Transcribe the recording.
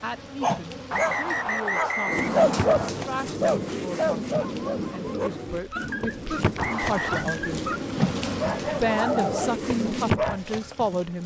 At least we will start putting trash out for public and with quick impartiality. A band of sucking pup hunters followed him.